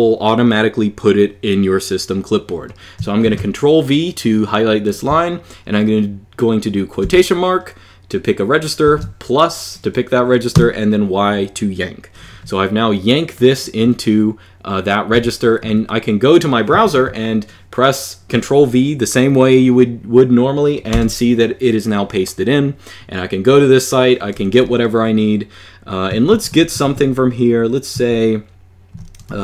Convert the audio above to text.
will automatically put it in your system clipboard. So I'm going to Control V to highlight this line, and I'm going to do quotation mark to pick a register, plus to pick that register, and then Y to yank. So I've now yanked this into that register, and I can go to my browser and press Control V the same way you would normally and see that it is now pasted in. And I can go to this site, I can get whatever I need. And let's get something from here. Let's say